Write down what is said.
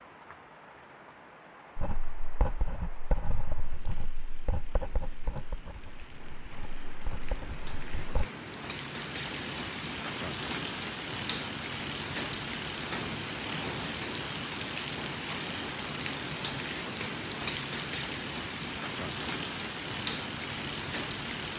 (no speech)